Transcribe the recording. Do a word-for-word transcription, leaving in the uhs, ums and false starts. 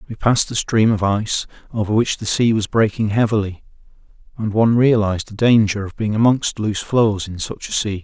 We passed a stream of ice, over which the sea was breaking heavily, and one realised the danger of being amongst loose floes in such a sea.